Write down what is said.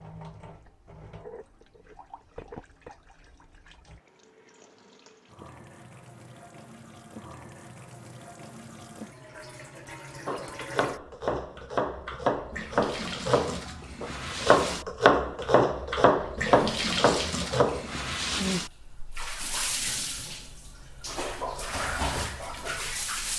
(no speech)